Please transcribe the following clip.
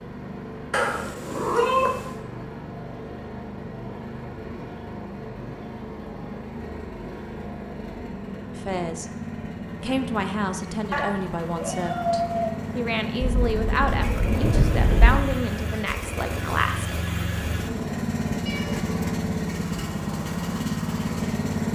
Affairs. Came to my house attended only by one servant. He ran easily without effort, each step bounding into the next like an elastic.